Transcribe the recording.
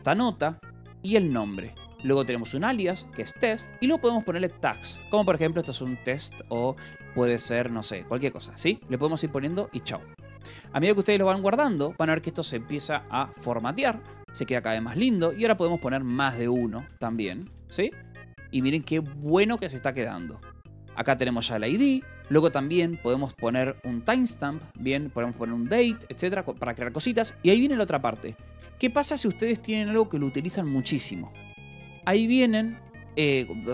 esta nota y el nombre. Luego tenemos un alias, que es test, y luego podemos ponerle tags, como por ejemplo esto es un test o puede ser, no sé, cualquier cosa, ¿sí? Le podemos ir poniendo y chao. A medida que ustedes lo van guardando, van a ver que esto se empieza a formatear, se queda cada vez más lindo y ahora podemos poner más de uno también, ¿sí? Y miren qué bueno que se está quedando. Acá tenemos ya el ID, luego también podemos poner un timestamp, bien, podemos poner un date, etcétera, para crear cositas. Y ahí viene la otra parte. ¿Qué pasa si ustedes tienen algo que lo utilizan muchísimo? Ahí vienen,